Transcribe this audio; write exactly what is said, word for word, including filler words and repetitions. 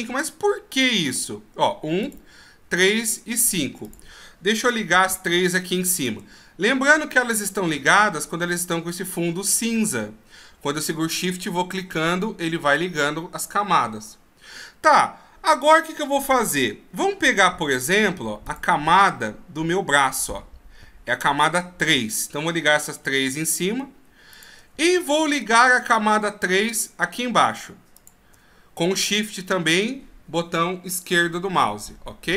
Mas por que isso? Ó, um, três e cinco. Deixa eu ligar as três aqui em cima. Lembrando que elas estão ligadas quando elas estão com esse fundo cinza. Quando eu seguro Shift e vou clicando, ele vai ligando as camadas. Tá, agora o que, que eu vou fazer? Vamos pegar, por exemplo, ó, a camada do meu braço. Ó. É a camada três. Então, vou ligar essas três em cima. E vou ligar a camada três aqui embaixo. Com o Shift também, botão esquerdo do mouse, ok?